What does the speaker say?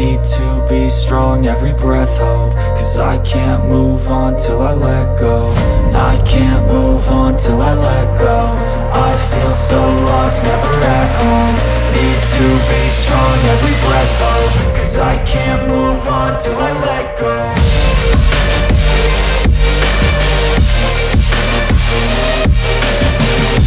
Need to be strong, every breath hold, cause I can't move on till I let go. I can't move on till I let go. I feel so lost, never at home. Need to be strong, every breath hold, cause I can't move on till I let go.